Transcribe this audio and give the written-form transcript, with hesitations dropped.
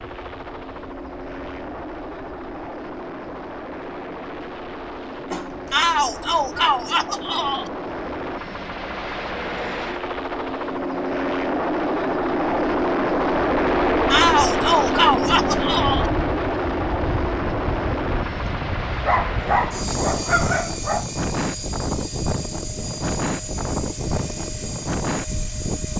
Ow! Ow! Ow! Ow! Ow!